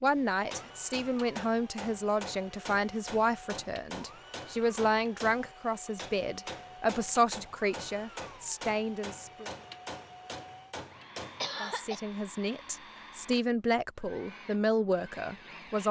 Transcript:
One night, Stephen went home to his lodging to find his wife returned. She was lying drunk across his bed, a besotted creature, stained and split. By setting his net, Stephen Blackpool, the mill worker, was